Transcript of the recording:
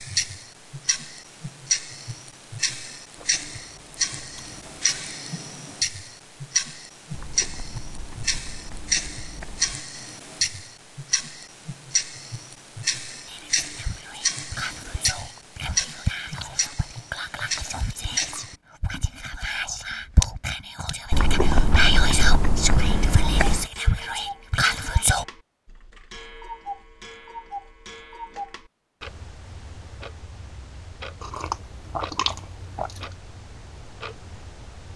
(no speech)